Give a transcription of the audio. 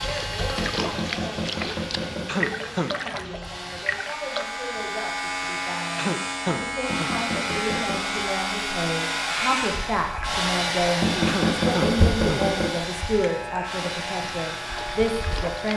Back to man guarantee. The Indian defended of the Stuarts after the Protector. This is the